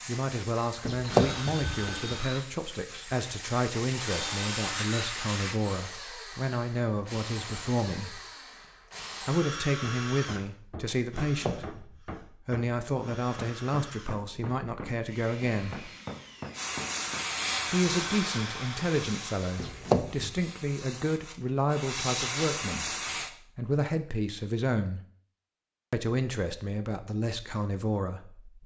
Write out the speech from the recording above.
You might as well ask a man to eat molecules with a pair of chopsticks, as to try to interest me about the less carnivora, when I know of what is before me. I would have taken him with me to see the patient, only I thought that after his last repulse he might not care to go again. He is a decent, intelligent fellow, distinctly a good, reliable type of workman, and with a headpiece of his own. Try to interest me about the less carnivora.